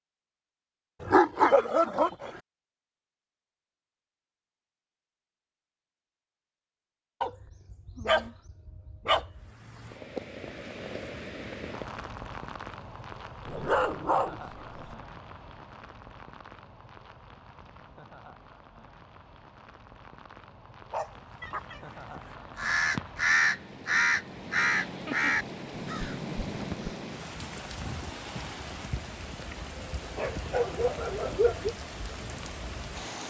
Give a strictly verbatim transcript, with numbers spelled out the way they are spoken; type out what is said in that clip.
(no speech)